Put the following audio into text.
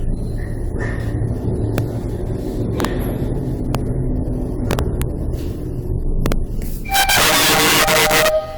(no speech)